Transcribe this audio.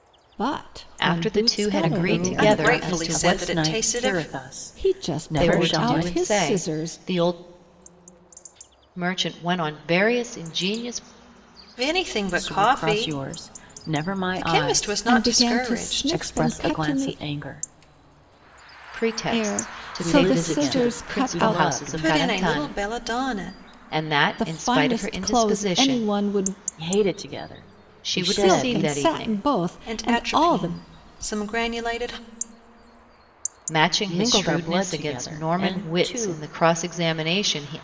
But after the two had agreed together gratefully said that it tasted of us, he just pulled out his scissors. The old merchant went on various ingenious anything but coffee. Yours. Never my eyes. The chemist was not discouraged. Expressed a glance of anger. Pretext to pay visit to the principal houses of Garantani, belladonna, and that, in spite of her indisposition, anyone would hated together. She would receive that evening both and all them some granulated, matching his shrewdness against Norman Witt's in the cross-examination.